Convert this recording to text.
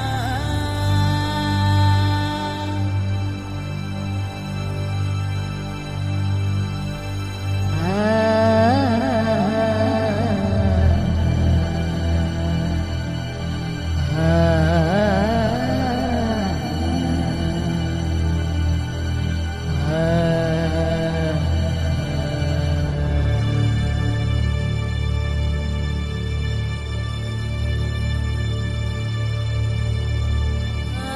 (no speech)